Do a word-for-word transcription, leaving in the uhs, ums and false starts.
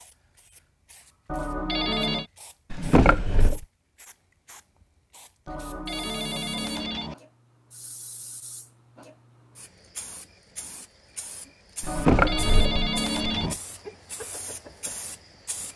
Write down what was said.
(no speech)